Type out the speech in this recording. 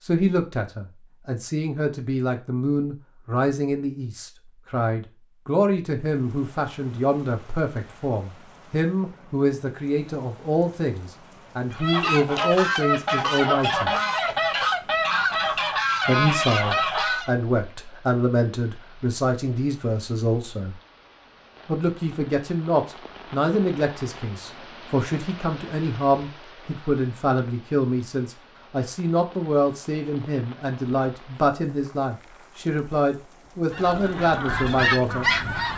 So he looked at her, and seeing her to be like the moon rising in the east, cried, "Glory to him who fashioned yonder perfect form, him who is the creator of all things, and who over all things is almighty." Then he sighed and wept and lamented, reciting these verses also: But look ye, forget him not, neither neglect his case, for should he come to any harm, it would infallibly kill me, since I see not the world save in him, and delight but in his life. She replied, "With love and gladness, O my daughter."